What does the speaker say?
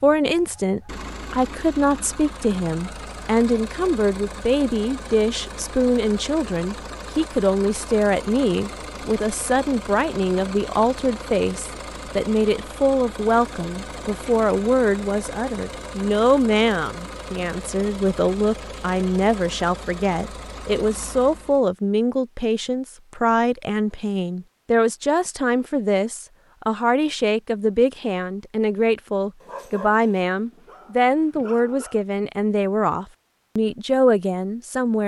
For an instant, I could not speak to him, and encumbered with baby, dish, spoon, and children, he could only stare at me with a sudden brightening of the altered face that made it full of welcome before a word was uttered. "No, ma'am," he answered with a look I never shall forget. It was so full of mingled patience, pride, and pain. There was just time for this, a hearty shake of the big hand, and a grateful, "Goodbye, ma'am." Then the word was given, and they were off. Meet Joe again, somewhere